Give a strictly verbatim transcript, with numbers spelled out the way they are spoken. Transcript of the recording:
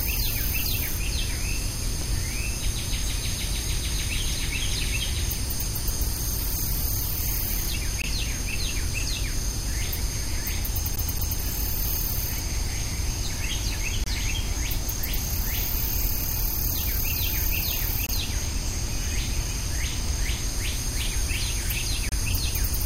(no speech)